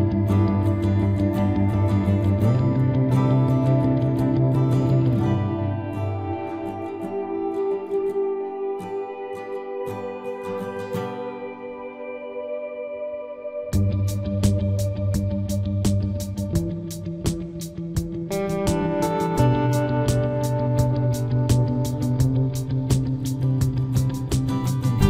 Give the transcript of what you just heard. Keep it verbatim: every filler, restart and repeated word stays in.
(no speech)